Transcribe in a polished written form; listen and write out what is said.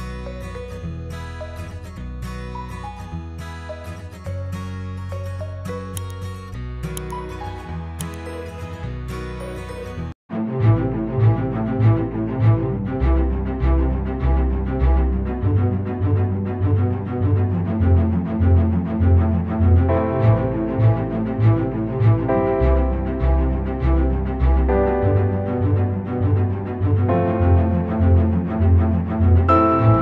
(no speech)